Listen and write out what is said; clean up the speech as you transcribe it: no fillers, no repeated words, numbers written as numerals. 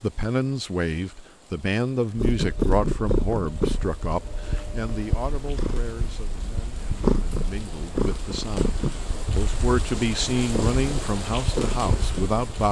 The pennons waved, the band of music brought from Horb struck up, and the audible prayers of men and women mingled with the sound. Both were to be seen running from house to house without